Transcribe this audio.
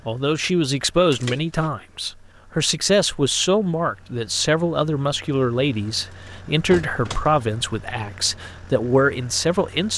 Although she was exposed many times, her success was so marked that several other muscular ladies entered her province with acts that were in several instances